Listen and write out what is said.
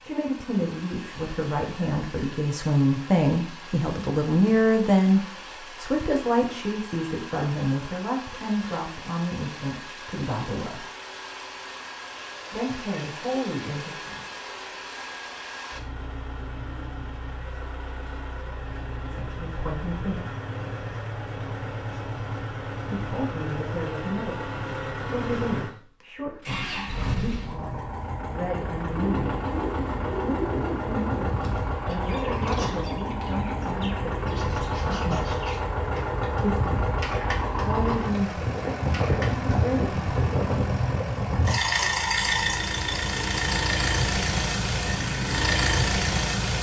She made a timid reach with her right hand for Ike's swinging thing. He held it a little nearer, then, swift as light, she seized it from him with her left and dropped on the instant to the back below. Bent head wholly in his chest. Sexually pointing finger. He told me that there was another one. Over there. Short one. Weak one. Red and blue. And the other one of his little jump down sisters. Not much. His feet. Always in his feet. Very comfortable.